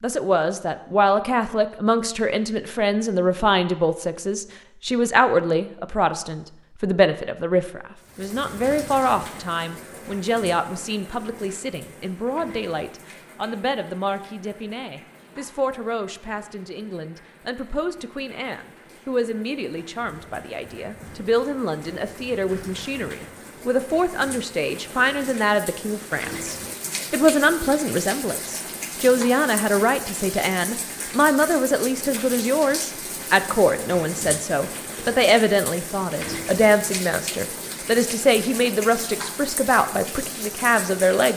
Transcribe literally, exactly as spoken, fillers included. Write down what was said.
Thus it was that, while a Catholic amongst her intimate friends and the refined of both sexes, she was outwardly a Protestant, for the benefit of the riffraff. It was not very far off the time when Jelliot was seen publicly sitting, in broad daylight, on the bed of the Marquis d'Epinay. This Fort-Roche passed into England, and proposed to Queen Anne, who was immediately charmed by the idea, to build in London a theatre with machinery, with a fourth understage finer than that of the King of France. It was an unpleasant resemblance. Josiana had a right to say to Anne, "My mother was at least as good as yours." At court, no one said so, but they evidently thought it, a dancing master. That is to say, he made the rustics frisk about by pricking the calves of their legs